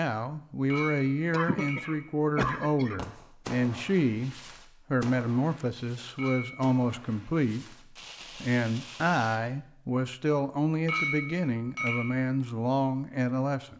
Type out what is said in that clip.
Now, we were 1 3/4 years older, and she, her metamorphosis was almost complete, and I was still only at the beginning of a man's long adolescence.